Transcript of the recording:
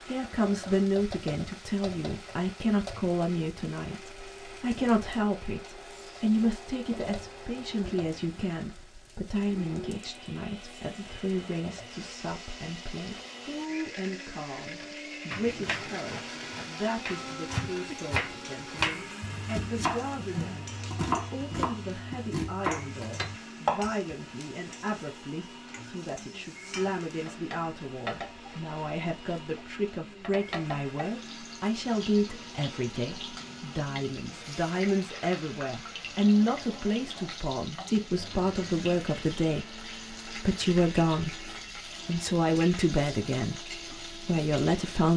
Here comes the note again to tell you I cannot call on you tonight. I cannot help it, and you must take it as patiently as you can. But I am engaged tonight at the 3 rings to sup and play. Cool and calm, British courage, that is the true soul, gentlemen. At the gardener, he opened the heavy iron door violently and abruptly, so that it should slam against the outer wall. Now I have got the trick of breaking my word. I shall do it every day. Diamonds, diamonds everywhere, and not a place to pawn. It was part of the work of the day, but you were gone, and so I went to bed again, where your letter found